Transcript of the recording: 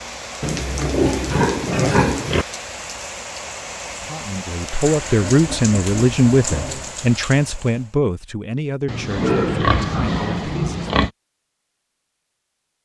Pull up their roots and their religion with it, and transplant both to any other church that